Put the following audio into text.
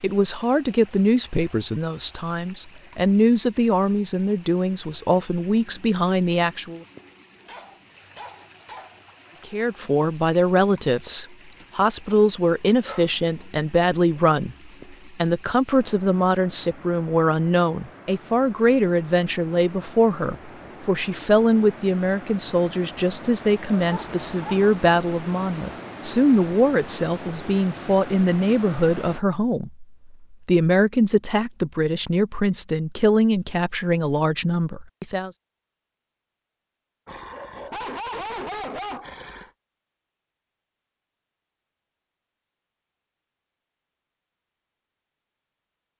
It was hard to get the newspapers in those times, and news of the armies and their doings was often weeks behind the actual cared for by their relatives. Hospitals were inefficient and badly run, and the comforts of the modern sick room were unknown. A far greater adventure lay before her, for she fell in with the American soldiers just as they commenced the severe Battle of Monmouth. Soon the war itself was being fought in the neighborhood of her home. The Americans attacked the British near Princeton, killing and capturing a large number. 3,000.